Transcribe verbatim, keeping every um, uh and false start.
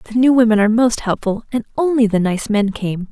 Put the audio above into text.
The new women are most helpful, and only the nice men came.